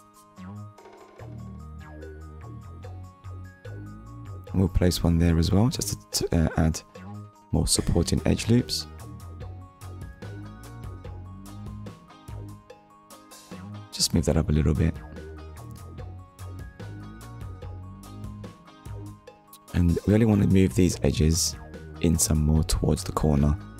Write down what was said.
We'll place one there as well, just to add more supporting edge loops. Just move that up a little bit. And we only want to move these edges in some more towards the corner